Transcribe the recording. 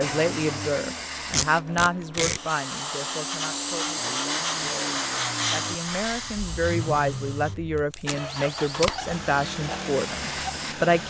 has lately observed, and have not his worst findings, therefore cannot quote that the Americans very wisely let the Europeans make their books and fashions for them. But I